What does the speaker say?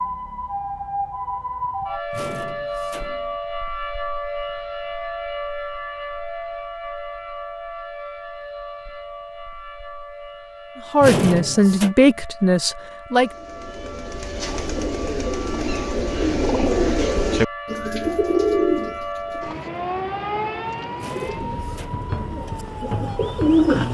Hardness and bakedness, like...